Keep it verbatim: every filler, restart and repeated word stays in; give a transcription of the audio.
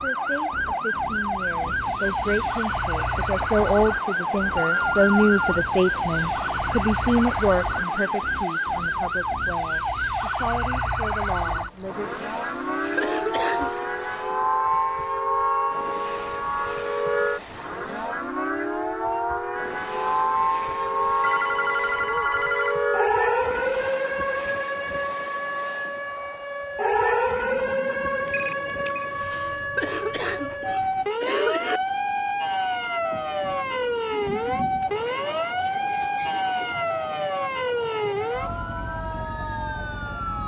First date of fifteen years, those great principles which are so old for the thinker, so new for the statesman, could be seen at work in perfect peace on the public square. Equality before the law, liberty...